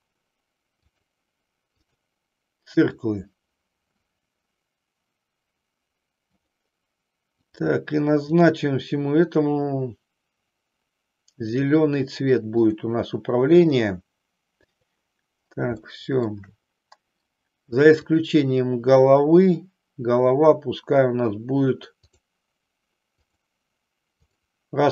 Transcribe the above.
циркли. Так, и назначим всему этому зеленый цвет будет у нас управление. Так, все. За исключением головы. Голова пускай у нас будет